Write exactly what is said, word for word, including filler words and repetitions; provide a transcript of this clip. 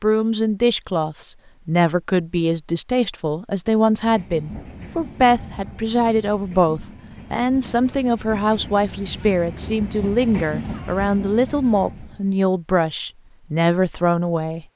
brooms and dishcloths never could be as distasteful as they once had been, for Beth had presided over both, and something of her housewifely spirit seemed to linger around the little mop and the old brush, never thrown away.